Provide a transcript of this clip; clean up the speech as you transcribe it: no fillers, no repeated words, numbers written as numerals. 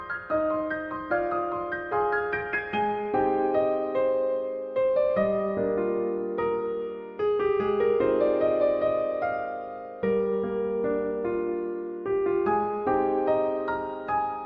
(no speech)